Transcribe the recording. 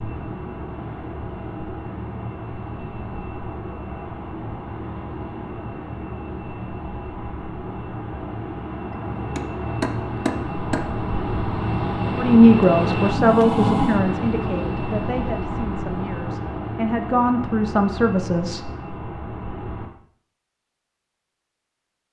Negroes were several whose appearance indicated that they had seen some years and had gone through some services.